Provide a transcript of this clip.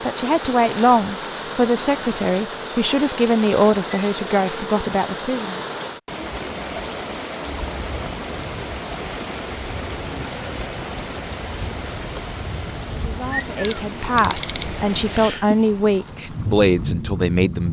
But she had to wait long, for the secretary, who should have given the order for her to go, forgot about the prisoner. The desire to eat had passed, and she felt only weak. Blades until they made them